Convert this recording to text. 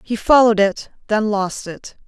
He followed it, then lost it.